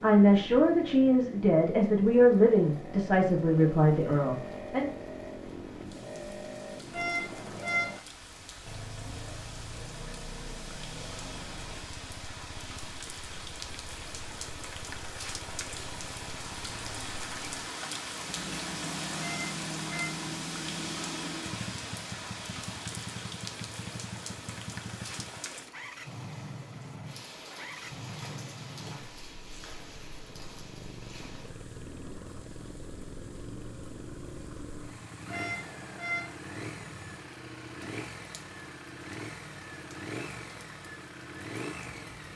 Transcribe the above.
"I'm as sure that she is dead as that we are living," decisively replied the Earl.